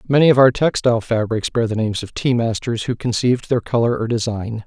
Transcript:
Many of our textile fabrics bear the names of tea masters who conceived their color or design.